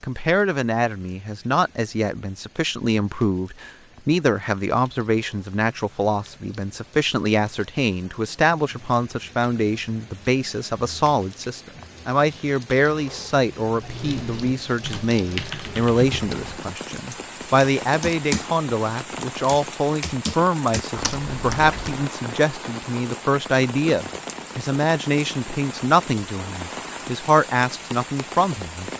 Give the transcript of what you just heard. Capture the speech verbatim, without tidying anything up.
Comparative anatomy has not as yet been sufficiently improved, neither have the observations of natural philosophy been sufficiently ascertained to establish upon such foundations the basis of a solid system. I might here barely cite or repeat the researches made in relation to this question by the Abbé de Condillac, which all fully confirm my system, and perhaps even suggested to me the first idea. His imagination paints nothing to him, his heart asks nothing from him.